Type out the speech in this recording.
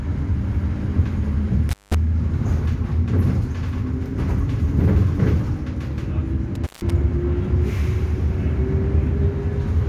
(no speech)